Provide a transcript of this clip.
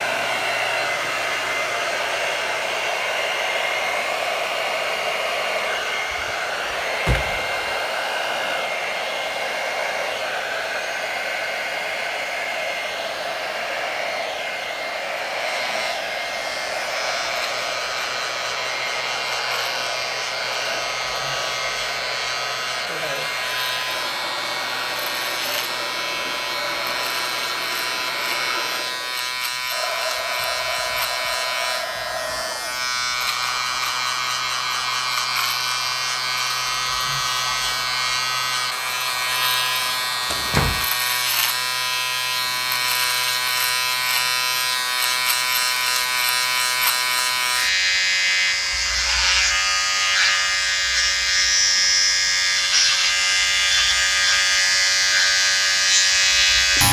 (no speech)